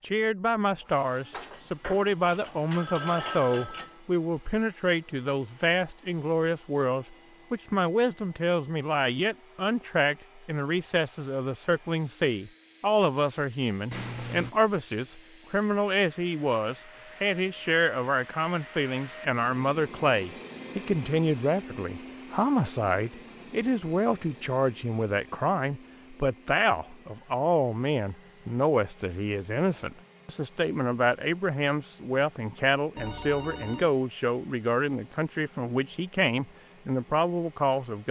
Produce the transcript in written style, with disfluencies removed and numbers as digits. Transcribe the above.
Cheered by my stars, supported by the omens of my soul, we will penetrate to those vast and glorious worlds which my wisdom tells me lie yet untracked in the recesses of the circling sea. All of us are human, and Arbaces, criminal as he was, had his share of our common feelings and our mother clay. He continued rapidly, "Homicide? It is well to charge him with that crime, but thou, of all men, knowest that he is innocent." The statement about Abraham's wealth in cattle and silver and gold showed regarding the country from which he came, and the probable cause of